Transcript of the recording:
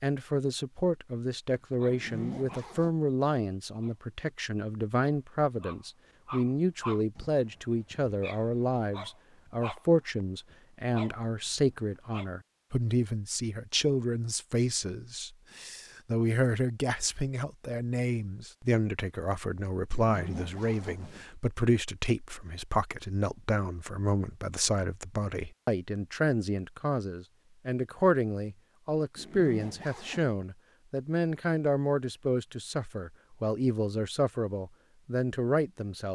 and for the support of this declaration with a firm reliance on the protection of divine providence, we mutually pledge to each other our lives, our fortunes, and our sacred honor. Couldn't even see her children's faces, though we heard her gasping out their names. The undertaker offered no reply to this raving, but produced a tape from his pocket and knelt down for a moment by the side of the body. Light and transient causes, and accordingly all experience hath shown that mankind are more disposed to suffer, while evils are sufferable, than to right themselves.